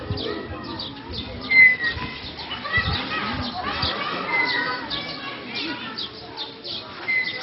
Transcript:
(no speech)